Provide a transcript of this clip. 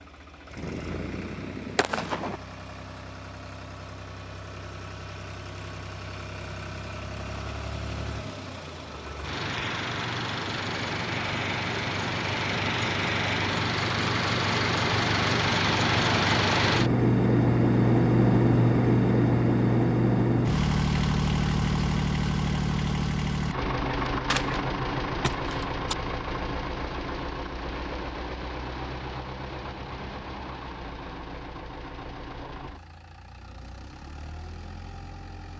(no speech)